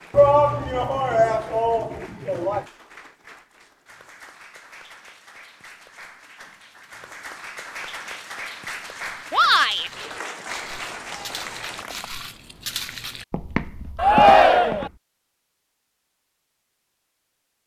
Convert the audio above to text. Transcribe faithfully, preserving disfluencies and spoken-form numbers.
From your asshole to life. Why? Hey!